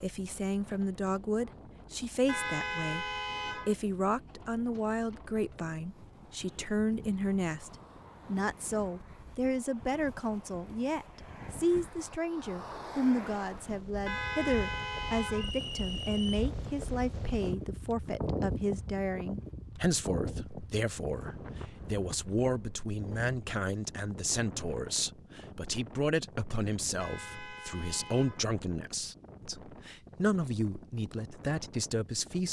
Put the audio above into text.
If he sang from the dogwood, she faced that way. If he rocked on the wild grapevine, she turned in her nest. Not so. There is a better counsel yet. Seize the stranger, whom the gods have led hither as a victim, and make his life pay the forfeit of his daring. Henceforth, therefore, there was war between mankind and the centaurs, but he brought it upon himself through his own drunkenness. None of you need let that disturb his feast.